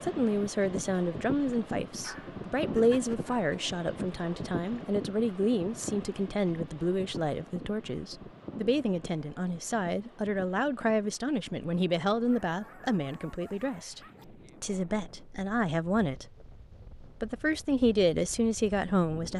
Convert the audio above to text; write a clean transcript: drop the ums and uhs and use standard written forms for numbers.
Suddenly was heard the sound of drums and fifes. A bright blaze of fire shot up from time to time, and its ruddy gleams seemed to contend with the bluish light of the torches. The bathing attendant on his side uttered a loud cry of astonishment when he beheld in the bath a man completely dressed. "'Tis a bet, and I have won it." But the first thing he did as soon as he got home was to